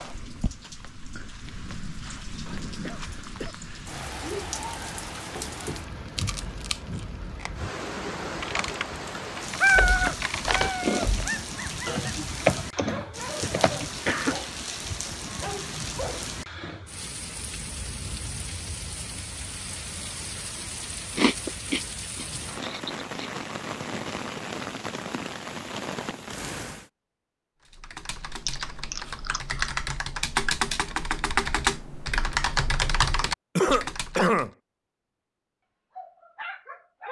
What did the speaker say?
(no speech)